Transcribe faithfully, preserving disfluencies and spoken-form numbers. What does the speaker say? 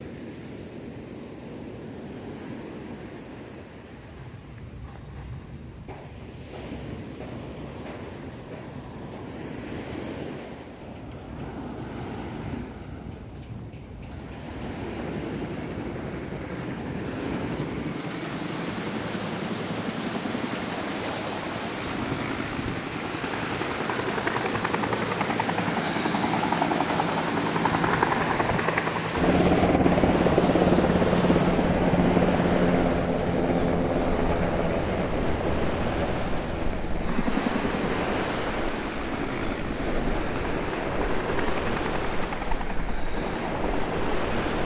(no speech)